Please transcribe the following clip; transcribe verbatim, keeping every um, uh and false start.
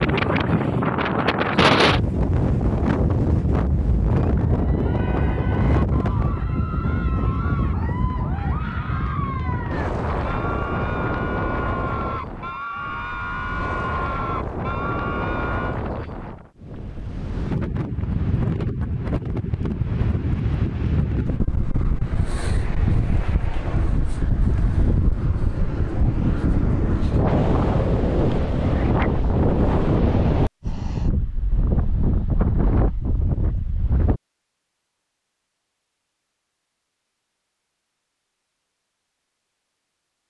(no speech)